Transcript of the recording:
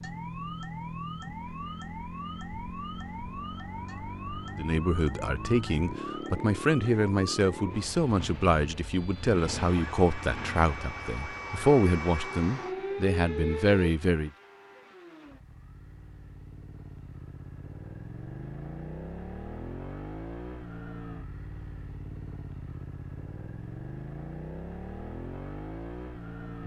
The neighborhood are taking, but my friend here and myself would be so much obliged if you would tell us how you caught that trout up there. Before we had washed them, they had been very, very...